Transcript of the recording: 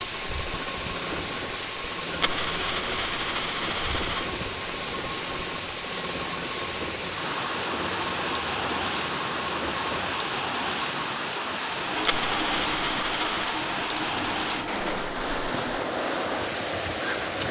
(no speech)